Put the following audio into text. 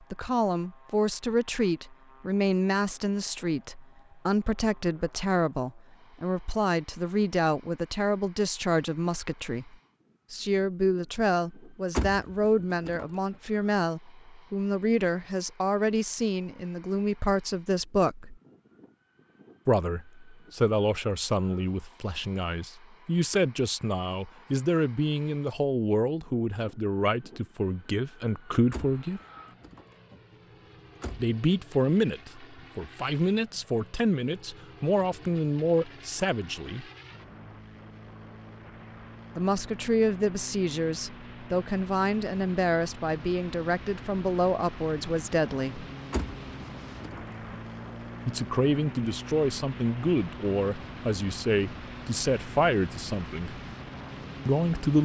The column, forced to retreat, remained massed in the street, unprotected but terrible, and replied to the redoubt with a terrible discharge of musketry. Sieur Boulatruelle was that road mender of Montfermeil whom the reader has already seen in the gloomy parts of this book. "Brother," said Alauchar suddenly with flashing eyes, "you said just now, is there a being in the whole world who would have the right to forgive and could forgive? They beat for a minute, for 5 minutes, for 10 minutes, more often and more savagely." The musketry of the besiegers, though confined and embarrassed by being directed from below upwards, was deadly. "It's a craving to destroy something good, or, as you say, to set fire to something. Going to the